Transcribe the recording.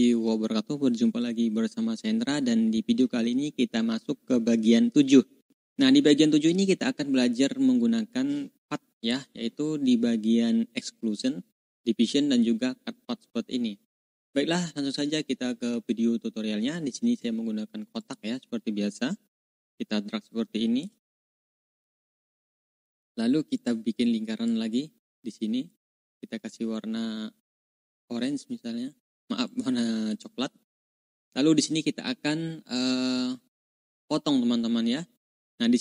Wabarakatuh. Berjumpa lagi bersama Sendra dan di video kali ini kita masuk ke bagian 7. Nah, di bagian 7 ini kita akan belajar menggunakan path ya, yaitu di bagian exclusion, division dan juga cut path seperti ini. Baiklah, langsung saja kita ke video tutorialnya. Di sini saya menggunakan kotak ya, seperti biasa. Kita drag seperti ini. Lalu kita bikin lingkaran lagi di sini. Kita kasih warna orange misalnya. Warna coklat. Lalu di sini kita akan potong teman-teman ya. Nah, di